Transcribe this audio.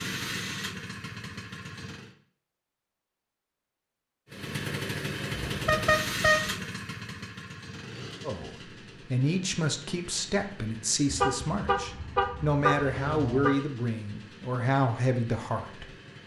And each must keep step in its ceaseless march, no matter how weary the brain or how heavy the heart.